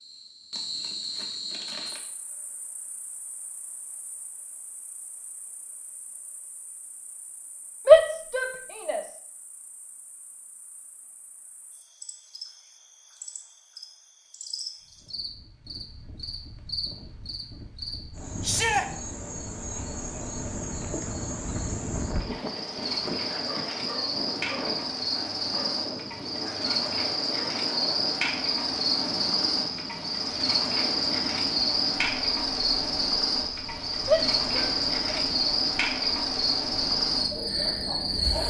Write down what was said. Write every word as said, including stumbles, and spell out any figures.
(no speech)